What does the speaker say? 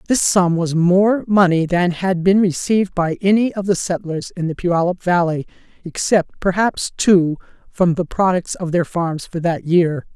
This sum was more money than had been received by any of the settlers in the Puyallup Valley, except perhaps 2 from the products of their farms for that year.